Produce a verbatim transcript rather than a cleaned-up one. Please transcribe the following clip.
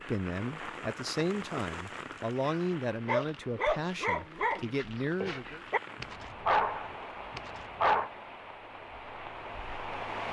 in them at the same time, a longing that amounted to a passion to get nearer the